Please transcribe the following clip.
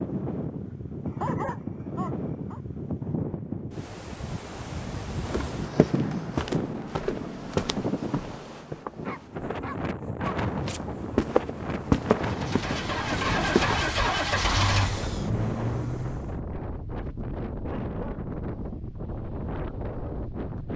(no speech)